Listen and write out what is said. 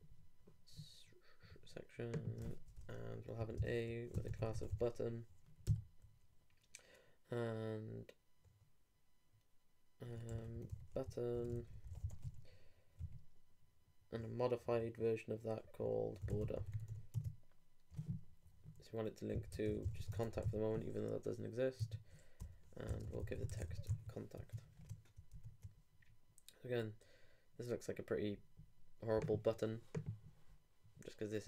section, and we'll have an A with a class of button, and button, and a modified version of that called border. So we want it to link to just contact for the moment, even though that doesn't exist, and we'll give the text contact. So again, this looks like a pretty horrible button, just because this